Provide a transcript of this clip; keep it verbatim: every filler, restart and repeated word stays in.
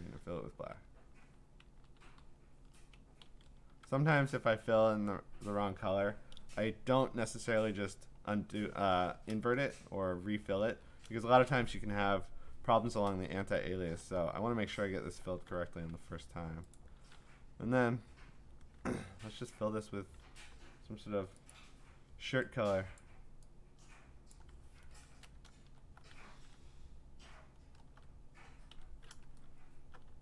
I'm gonna fill it with black. Sometimes if I fill in the, the wrong color, I don't necessarily just undo, uh, invert it or refill it, because a lot of times you can have problems along the anti-alias. So I want to make sure I get this filled correctly on the first time. And then let's just fill this with some sort of shirt color.